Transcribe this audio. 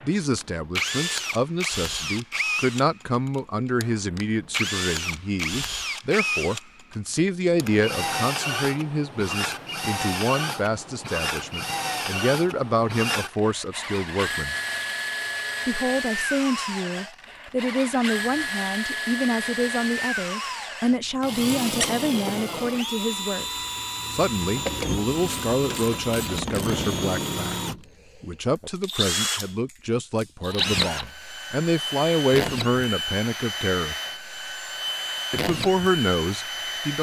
These establishments, of necessity, could not come under his immediate supervision. He, therefore, conceived the idea of concentrating his business into one vast establishment, and gathered about him a force of skilled workmen. Behold, I say unto you, that it is on the one hand, even as it is on the other, and it shall be unto every man according to his work. Suddenly, the little scarlet roachide discovers her black back, which up to the present had looked just like part of the bottom, and they fly away from her in a panic of terror. Before her nose,